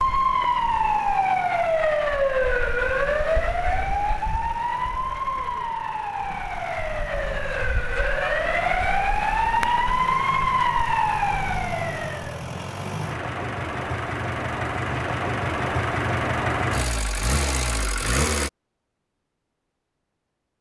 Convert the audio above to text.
(no speech)